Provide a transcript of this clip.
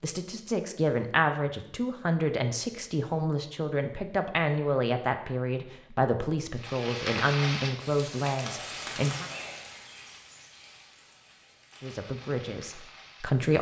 The statistics give an average of 260 homeless children picked up annually at that period by the police patrols in unenclosed lands and of the bridges. Country